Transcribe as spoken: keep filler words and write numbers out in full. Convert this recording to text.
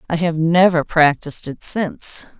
I have never practiced it since.